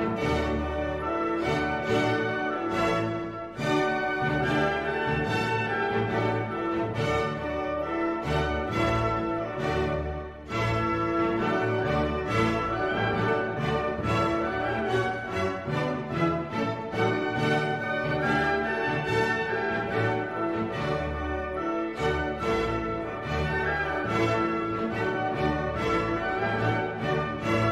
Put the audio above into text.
(no speech)